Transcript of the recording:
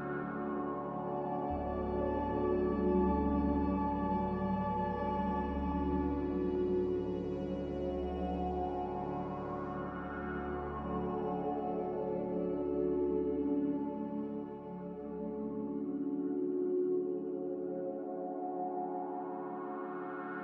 (no speech)